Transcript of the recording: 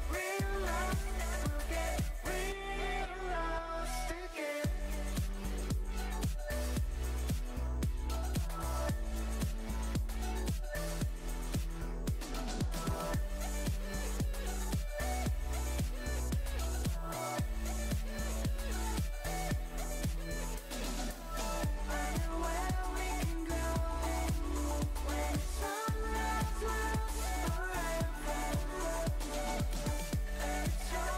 real love, we'll get real lost again.